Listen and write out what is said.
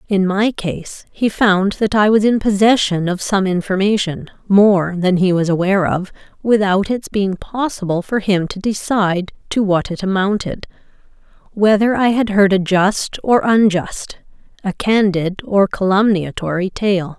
In my case, he found that I was in possession of some information, more than he was aware of, without its being possible for him to decide to what it amounted. Whether I had heard a just or unjust, a candid or calumniatory tale.